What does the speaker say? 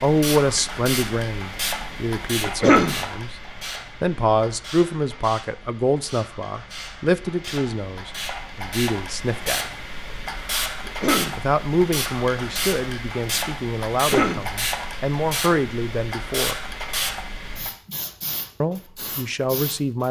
Oh, what a splendid ring. He repeated several times. Then paused, drew from his pocket a gold snuff box, lifted it to his nose, and greedily sniffed at it. Without moving from where he stood, he began speaking in a louder tone, and more hurriedly than before. "Girl, you shall receive my